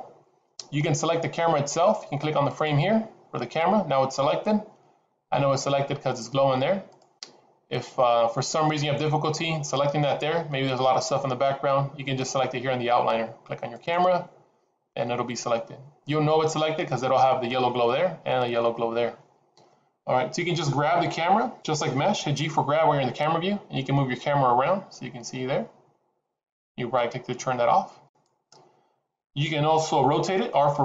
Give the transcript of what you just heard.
You can select the camera itself. You can click on the frame here for the camera. Now it's selected. I know it's selected because it's glowing there. If for some reason you have difficulty selecting that there, maybe there's a lot of stuff in the background, you can just select it here in the outliner. Click on your camera and it'll be selected. You'll know it's selected because it'll have the yellow glow there and the yellow glow there. Alright, so you can just grab the camera, just like mesh, hit G for grab while you're in the camera view, and you can move your camera around so you can see there. You right click to turn that off. You can also rotate it, R for